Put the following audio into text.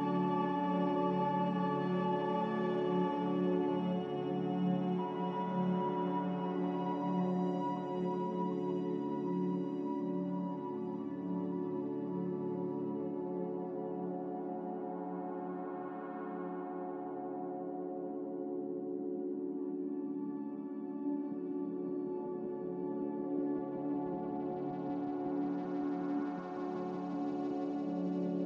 (no speech)